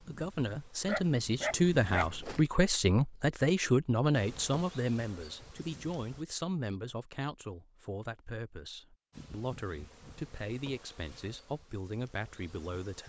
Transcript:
The Governor sent a message to the House requesting that they should nominate some of their members to be joined with some members of Council for that purpose. Lottery, to pay the expenses of building a battery below the town.